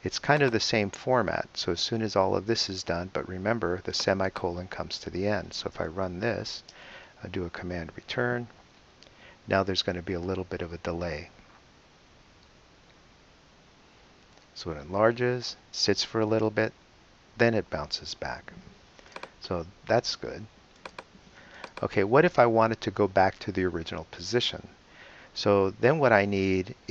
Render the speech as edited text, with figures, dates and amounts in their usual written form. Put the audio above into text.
It's kind of the same format. So as soon as all of this is done, but remember the semicolon comes to the end. So if I run this, I'll do a command return. Now there's going to be a little bit of a delay. So it enlarges, sits for a little bit, then it bounces back. So that's good. Okay, what if I wanted to go back to the original position? So then what I need